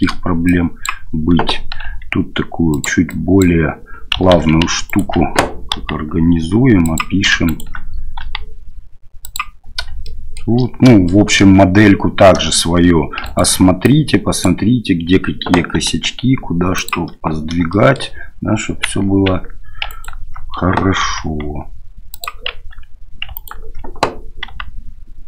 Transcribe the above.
никаких проблем быть. Тут такую чуть более плавную штуку как организуем, опишем. Тут, ну, в общем, модельку также свою осмотрите, посмотрите, где какие косячки, куда что поздвигать, да, чтобы все было хорошо.